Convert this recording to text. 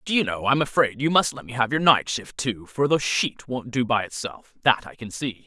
Do you know, I'm afraid you must let me have your night shift too, for the sheet won't do by itself. That I can see.